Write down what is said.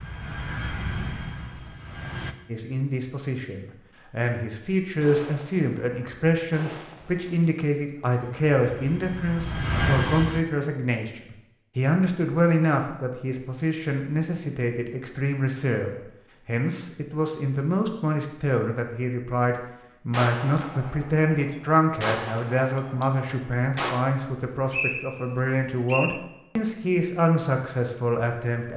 is in this position, and his features assumed an expression which indicated either careless indifference or complete resignation. He understood well enough that his position necessitated extreme reserve. Hence it was in the most modest tone that he replied, "Might not the pretended drunkard have dazzled Mother Chupin's eyes with the prospect of a brilliant reward?" Since his unsuccessful attempt